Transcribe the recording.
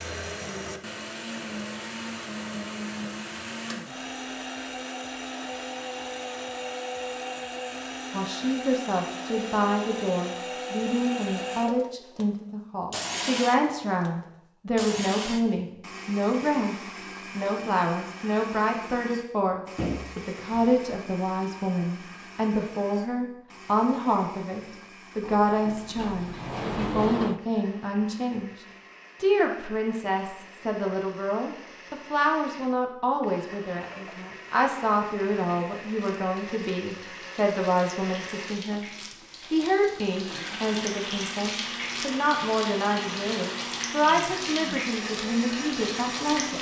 while she herself stood by the door, reading from the cottage into the hall. She glanced round. There was no pony, no grass, no flowers, no bright bird of forest, but the cottage of the wise woman, and before her, on the hearth of it, the goddess child, the only thing unchanged. "Dear Princess," said the little girl, "the flowers will not always wither at your heart." "I saw through it all what you were going to be," said the wise woman, kissing her. "He hurt me," answered the Princess, "but not more than I deserved, for I took liberties with him and he did not like it.